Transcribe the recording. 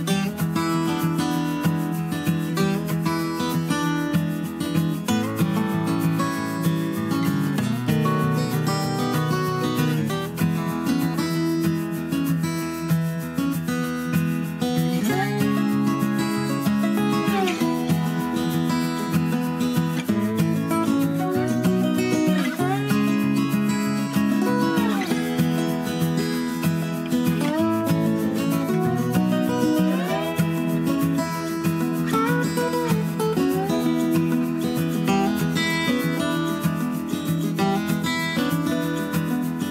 (no speech)